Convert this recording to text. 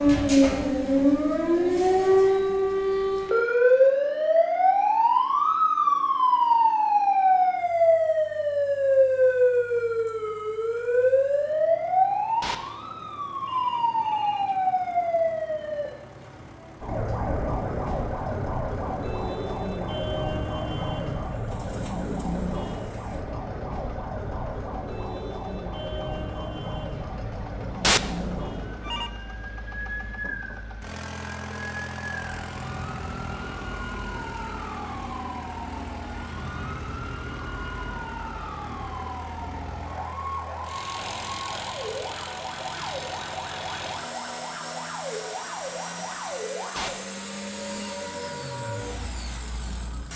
(no speech)